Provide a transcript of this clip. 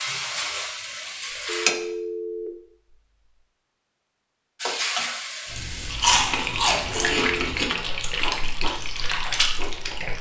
(no speech)